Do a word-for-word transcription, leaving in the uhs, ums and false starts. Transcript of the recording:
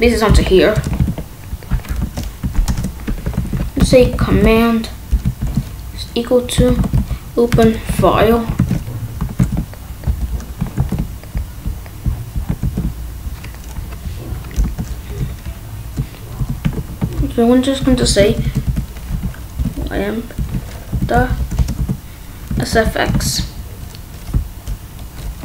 This is onto here. Let's say command is equal to open file. So I'm just going to say lambda S F X